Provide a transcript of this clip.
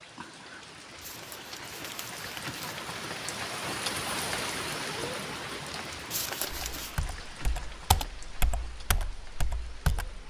(no speech)